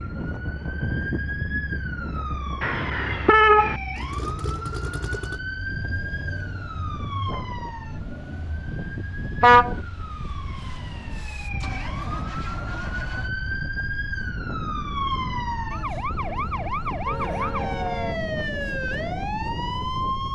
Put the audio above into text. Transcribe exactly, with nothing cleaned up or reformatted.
(no speech)